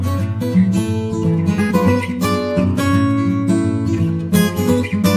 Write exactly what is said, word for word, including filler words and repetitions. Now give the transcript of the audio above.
(no speech)